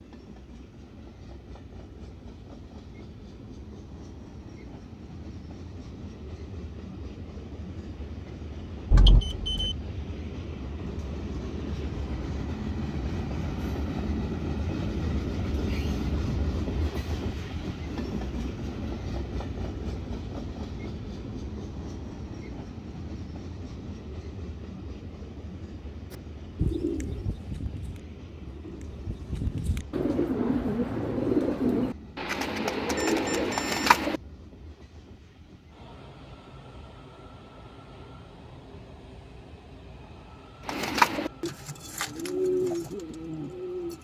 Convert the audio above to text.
(no speech)